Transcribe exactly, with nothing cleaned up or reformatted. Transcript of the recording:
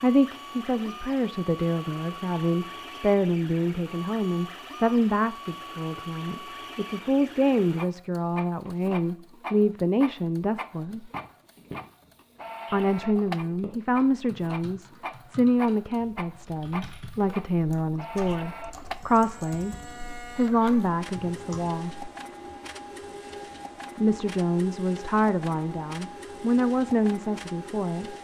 I think he says his prayers to the dear Lord for having spared him being taken home and seven baskets full tonight. It's a fool's game to risk your all that way and leave the nation desolate. On entering the room, he found Mister Jones sitting on the camp bedstead, like a tailor on his board, cross-legged, his long back against the wall. Mister Jones was tired of lying down when there was no necessity for it,